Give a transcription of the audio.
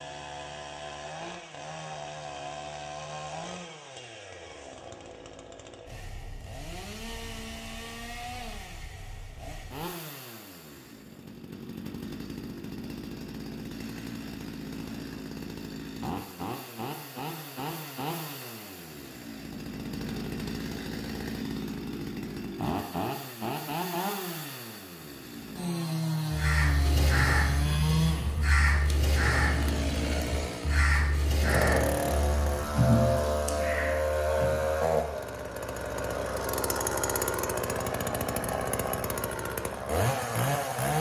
(no speech)